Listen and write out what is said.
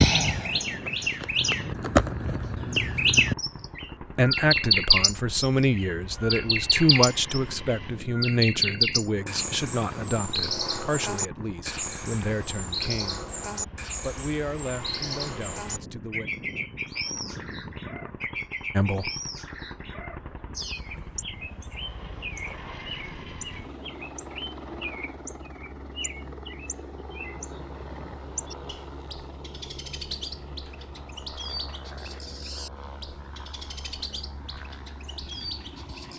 and acted upon for so many years that it was too much to expect of human nature that the Whigs should not adopt it, partially at least, when their turn came. But we are left in no doubt as to the way. Campbell.